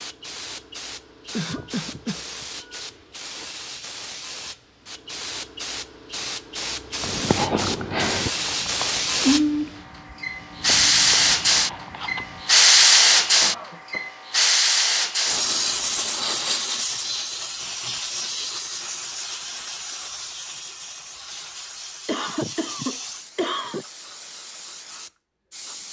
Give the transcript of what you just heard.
(no speech)